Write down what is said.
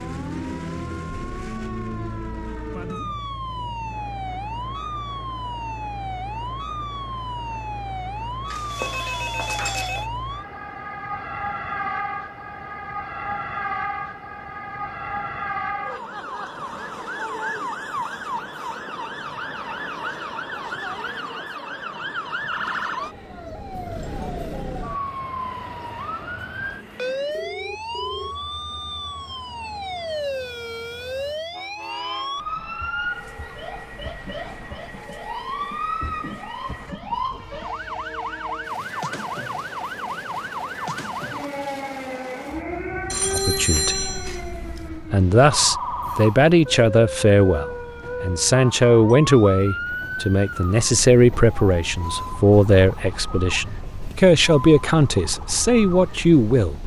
And thus they bade each other farewell, and Sancho went away to make the necessary preparations for their expedition. Here shall be a countess, say what you will.